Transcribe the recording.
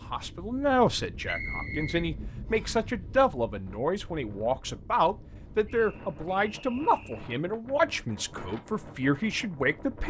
hospital now," said Jack Hopkins, "and he makes such a devil of a noise when he walks about that they're obliged to muffle him in a watchman's coat for fear he should wake the